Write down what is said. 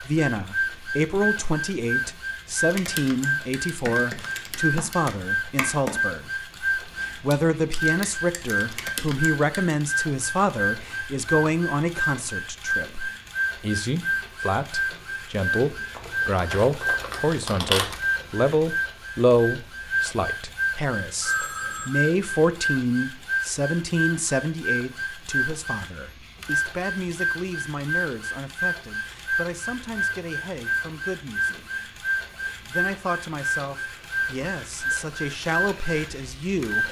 Vienna, April 28, 1784, to his father in Salzburg. Whether the pianist Richter, whom he recommends to his father, is going on a concert trip. Easy, flat, gentle, gradual, horizontal, level, low, slight. Paris, May 14, 1778, to his father. This bad music leaves my nerves unaffected, but I sometimes get a headache from good music. Then I thought to myself, yes, such a shallow pate as you